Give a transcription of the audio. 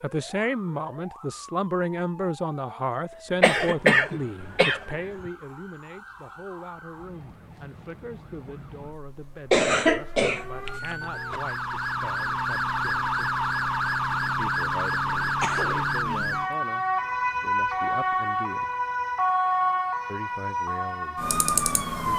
At the same moment, the slumbering embers on the hearth send forth a gleam, which palely illuminates the whole outer room, and flickers through the door of the bedchamber, but cannot quite dispel the obscurity. People hide in the sauna. They must be up and doing. 35 rail.